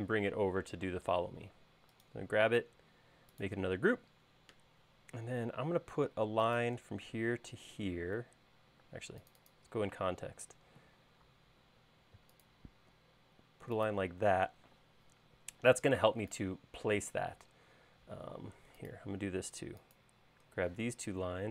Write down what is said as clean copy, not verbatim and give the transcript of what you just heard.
bring it over to do the follow me. I'm going to grab it, make it another group, and then I'm going to put a line from here to here. Actually, let's go in context. Put a line like that. That's going to help me to place that. Here, I'm going to do this too. Grab these two lines.